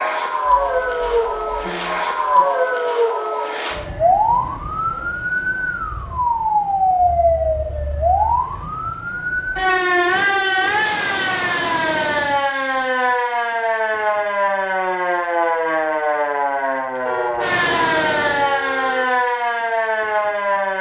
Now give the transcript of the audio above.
(no speech)